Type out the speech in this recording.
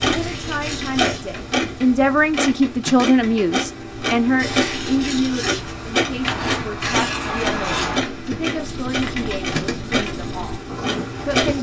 It was a trying time that day, endeavoring to keep the children amused, and her ingenuity and patience were taxed beyond measure. To think of stories and games was to please them all. But